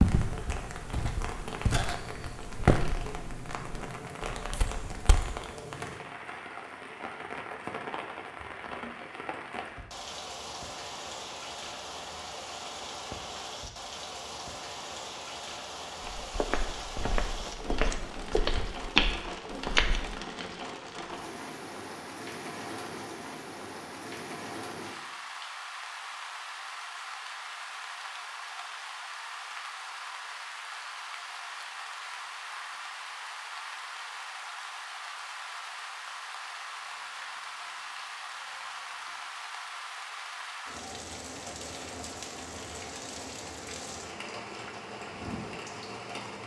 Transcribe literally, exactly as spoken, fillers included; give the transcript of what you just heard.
(no speech)